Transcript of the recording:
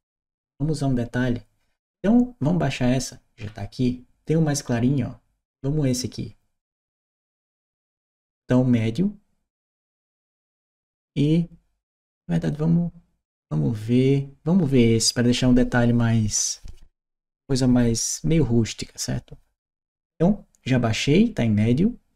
Vamos usar um detalhe. Então, vamos baixar essa. Já está aqui. Tem o mais clarinho, ó. Vamos esse aqui. Então, médio. E, na verdade, vamos ver esse, para deixar um detalhe mais, coisa mais meio rústica, certo? Então, já baixei, está em médio.